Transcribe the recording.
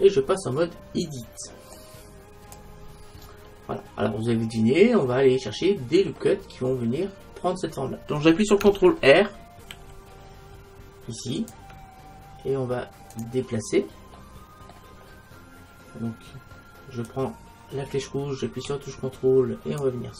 Et je passe en mode Edit. Voilà, alors vous avez deviné, on va aller chercher des lookcuts qui vont venir prendre cette forme-là. Donc j'appuie sur CTRL R, ici, et on va déplacer. Donc je prends la flèche rouge, j'appuie sur la touche CTRL et on va venir